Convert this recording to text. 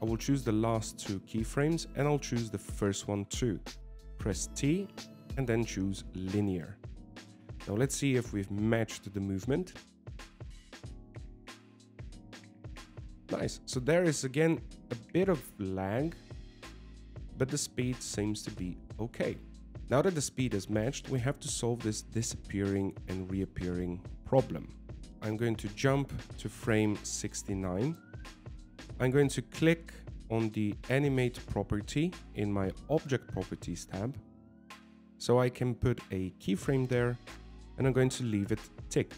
I will choose the last 2 keyframes and I'll choose the first one too. Press T and then choose linear. Now let's see if we've matched the movement. Nice, so there is again a bit of lag, but the speed seems to be okay. Now that the speed is matched, we have to solve this disappearing and reappearing problem. I'm going to jump to frame 69. I'm going to click on the animate property in my object properties tab, so I can put a keyframe there, and I'm going to leave it ticked.